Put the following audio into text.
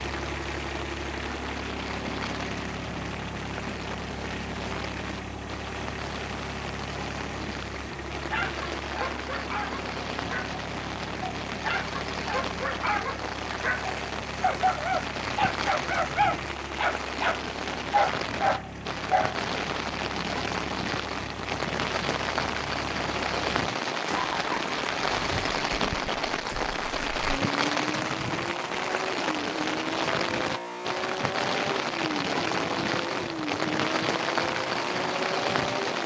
(no speech)